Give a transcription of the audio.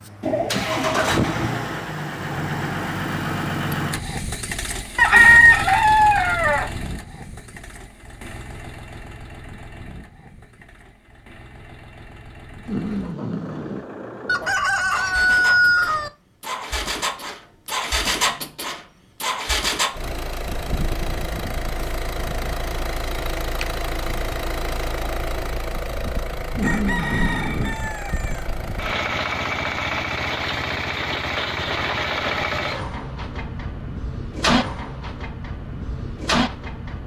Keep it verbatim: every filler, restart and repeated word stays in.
(no speech)